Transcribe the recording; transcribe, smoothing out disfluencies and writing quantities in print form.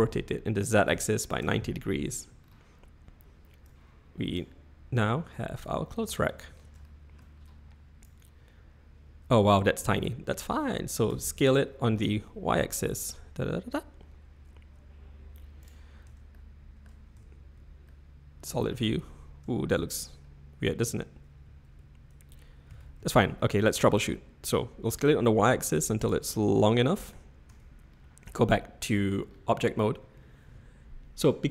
rotate it in the z-axis by 90 degrees. We now have our clothes rack. Oh wow, that's tiny. That's fine. So scale it on the y-axis. Solid view. Ooh, that looks weird, doesn't it? That's fine. Okay, let's troubleshoot. So we'll scale it on the y-axis until it's long enough. Go back to object mode. So